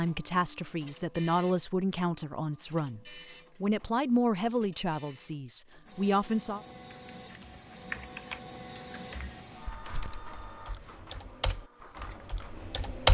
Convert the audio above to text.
catastrophes that the Nautilus would encounter on its run. When it plied more heavily traveled seas, we often saw